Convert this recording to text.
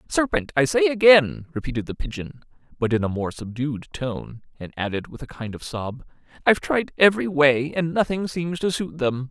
"Serpent, I say again," repeated the pigeon, but in a more subdued tone, and added with a kind of sob, "I've tried every way, and nothing seems to suit them.